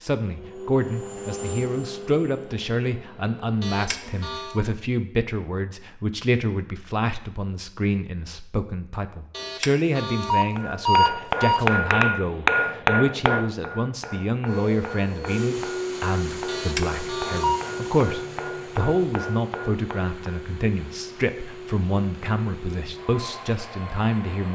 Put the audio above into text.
Suddenly, Gordon, as the hero, strode up to Shirley and unmasked him with a few bitter words which later would be flashed upon the screen in a spoken title. Shirley had been playing a sort of Jekyll and Hyde role, in which he was at once the young lawyer friend of Enid and the Black Terror. Of course, the whole was not photographed in a continuous strip from one camera position, close just in time to hear